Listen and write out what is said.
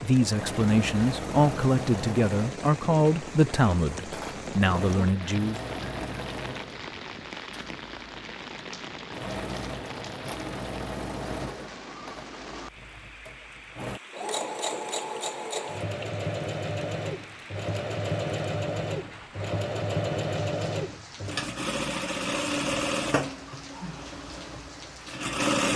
These explanations, all collected together, are called the Talmud. Now the learned Jew